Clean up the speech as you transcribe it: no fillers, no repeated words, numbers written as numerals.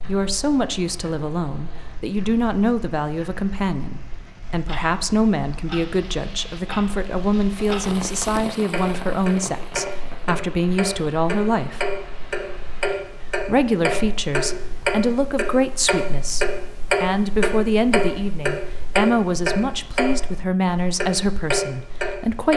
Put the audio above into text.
You are so much used to live alone that you do not know the value of a companion, and perhaps no man can be a good judge of the comfort a woman feels in the society of one of her own sex, after being used to it all her life. Regular features, and a look of great sweetness, and before the end of the evening, Emma was as much pleased with her manners as her person, and quite